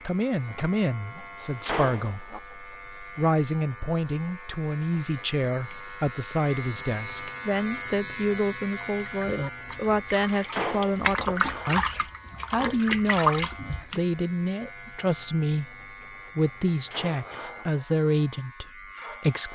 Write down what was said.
Come in," said Spargo, rising and pointing to an easy chair at the side of his desk. "Then," said Theodulf in a cold voice, "what then has befallen Otto?" How do you know they didn't trust me with these checks as their agent?" exclaimed